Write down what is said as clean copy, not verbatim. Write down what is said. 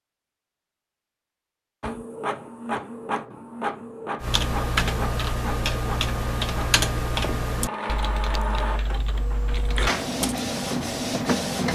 (no speech)